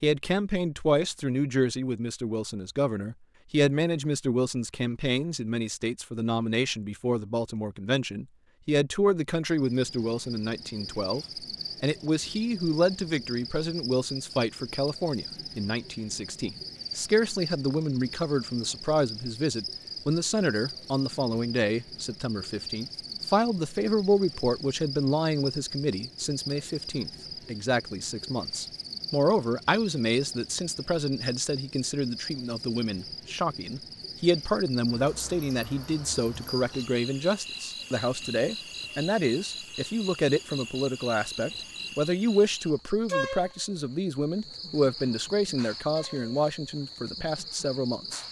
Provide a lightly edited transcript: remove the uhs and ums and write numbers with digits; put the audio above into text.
He had campaigned twice through New Jersey with Mr. Wilson as governor. He had managed Mr. Wilson's campaigns in many states for the nomination before the Baltimore Convention. He had toured the country with Mr. Wilson in 1912, and it was he who led to victory President Wilson's fight for California in 1916. Scarcely had the women recovered from the surprise of his visit when the senator, on the following day, September 15th, filed the favorable report which had been lying with his committee since May 15th, exactly 6 months. Moreover, I was amazed that since the president had said he considered the treatment of the women shocking, he had pardoned them without stating that he did so to correct a grave injustice. The House today, and that is, if you look at it from a political aspect, whether you wish to approve of the practices of these women who have been disgracing their cause here in Washington for the past several months.